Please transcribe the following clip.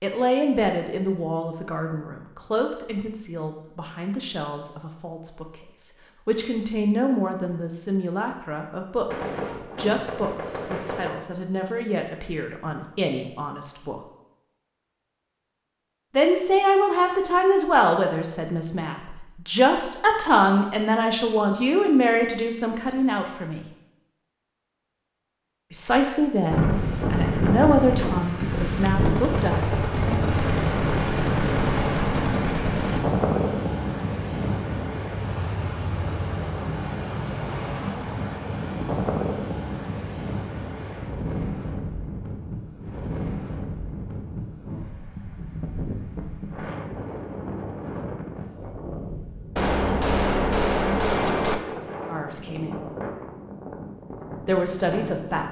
It lay embedded in the wall of the garden room, cloaked and concealed behind the shelves of a false bookcase, which contained no more than the simulacra of books, just books with titles that had never yet appeared on any honest book. "Then say I will have the tongue as well, Withers," said Miss Mapp. "Just a tongue, and then I shall want you and Mary to do some cutting out for me." Precisely then, and at no other time, Miss Mapp looked up. Came in. There were studies of fat